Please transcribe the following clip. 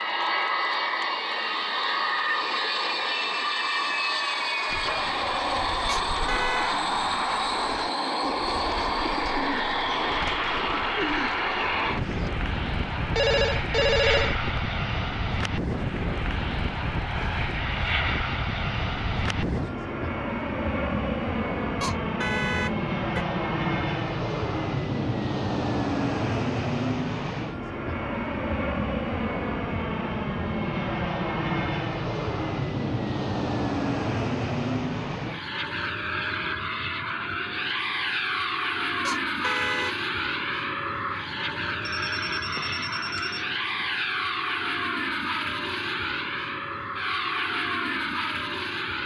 (no speech)